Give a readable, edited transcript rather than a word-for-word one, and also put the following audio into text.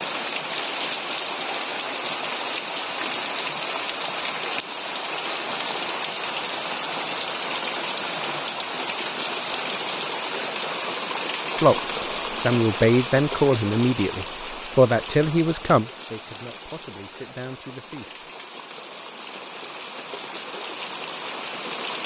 Flock. Samuel bade then call him immediately, for that till he was come, they could not possibly sit down to the feast.